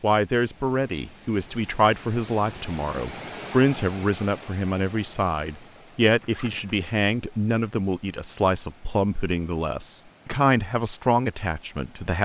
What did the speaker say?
Why, there's Baretti, who is to be tried for his life tomorrow. Friends have risen up for him on every side. Yet, if he should be hanged, none of them will eat a slice of plum pudding the less. The kind have a strong attachment to the